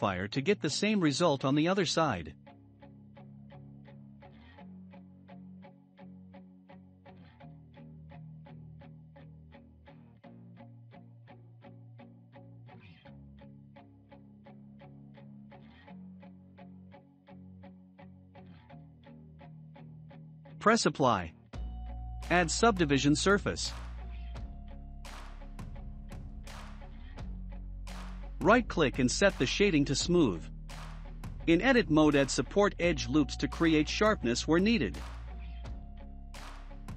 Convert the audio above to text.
backfire to get the same result on the other side. Press apply. Add subdivision surface. Right-click and set the shading to smooth. In edit mode, add support edge loops to create sharpness where needed.